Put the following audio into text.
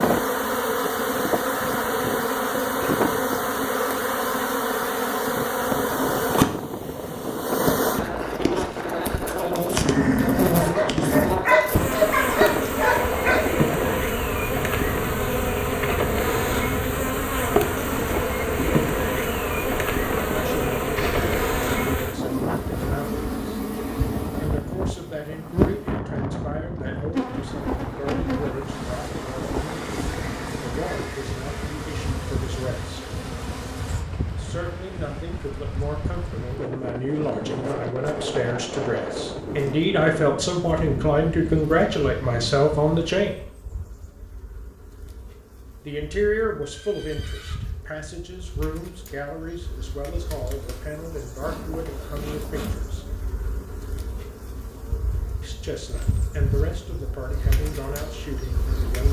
Certainly nothing could look more comfortable than my new lodging when I went upstairs to dress. Indeed, I felt somewhat inclined to congratulate myself on the change. The interior was full of interest. Passages, rooms, galleries, as well as halls were paneled in dark wood and hung with pictures. Chestnut and the rest of the party having gone out shooting,